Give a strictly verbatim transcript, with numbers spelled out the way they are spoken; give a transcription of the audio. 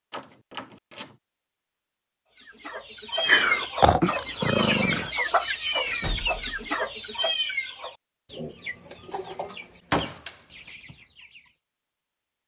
(no speech)